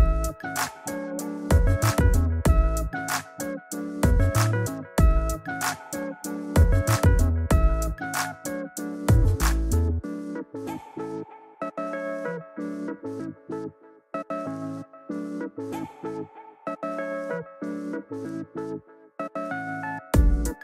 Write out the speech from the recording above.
(no speech)